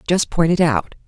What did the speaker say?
just pointed out.